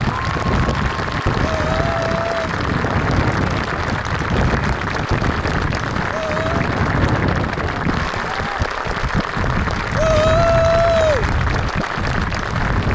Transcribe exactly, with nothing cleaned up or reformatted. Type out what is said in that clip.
(no speech)